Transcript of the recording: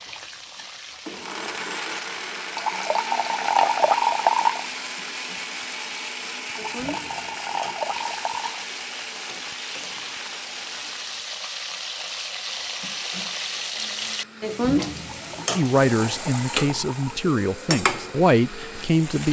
Mhm. Writers in the case of Material Things. White came to be